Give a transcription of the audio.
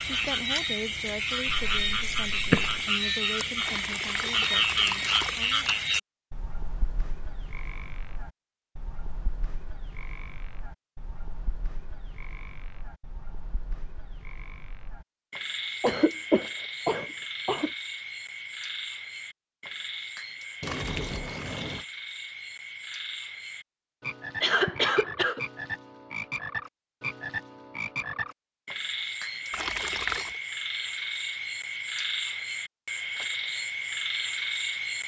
She spent whole days joyfully figuring percentages and was awakened from contemplative drudgery.